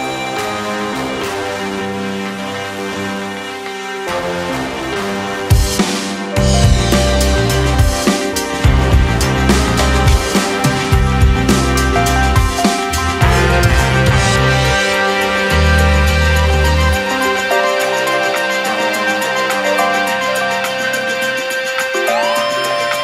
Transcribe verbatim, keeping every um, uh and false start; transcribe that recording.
(no speech)